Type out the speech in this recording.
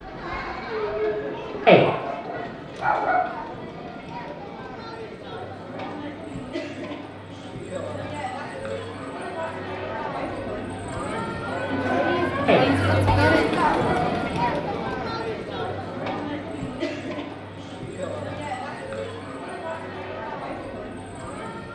(no speech)